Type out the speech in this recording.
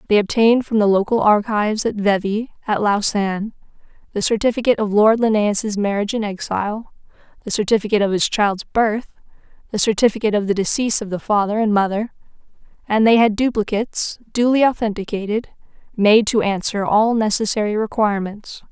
They obtained from the local archives at Vevey at Lausanne the certificate of Lord Linnaeus's marriage in exile, the certificate of his child's birth, the certificate of the decease of the father and mother, and they had duplicates, duly authenticated, made to answer all necessary requirements.